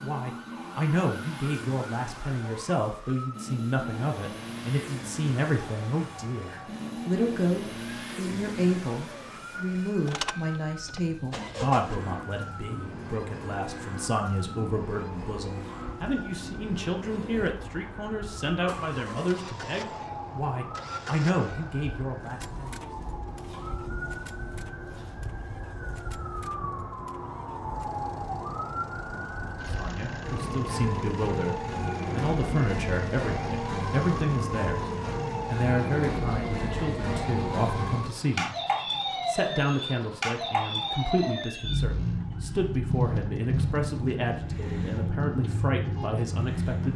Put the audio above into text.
Why, I know you gave your last penny yourself, though you'd seen nothing of it. And if you'd seen everything, oh dear. Little goat, when you're able, remove my nice table. God will not let it be, broke at last from Sonia's overburdened bosom. Haven't you seen children here at street corners sent out by their mothers to beg? Why, I know you gave your last penny. Sonia, who still seemed bewildered, and all the furniture, everything is theirs. And they are very kind, and the children, too, often come to see me. Set down the candlestick and, completely disconcerted, stood before him inexpressibly agitated and apparently frightened by his unexpected